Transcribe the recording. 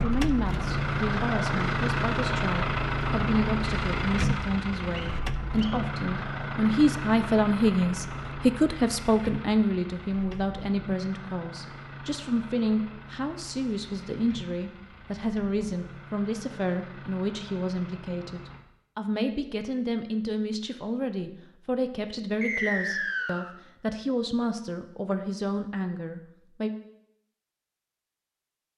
For many months, the embarrassment caused by the strike had been an obstacle in Mr. Thornton's way, and often, when his eye fell on Higgins, he could have spoken angrily to him without any present cause, just from feeling how serious was the injury that had arisen from this affair in which he was implicated. Of maybe getting them into a mischief already, for they kept it very close, that he was master over his own anger.